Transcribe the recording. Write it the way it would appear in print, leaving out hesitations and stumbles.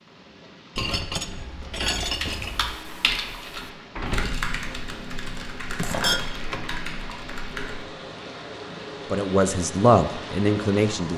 But it was his love and inclination to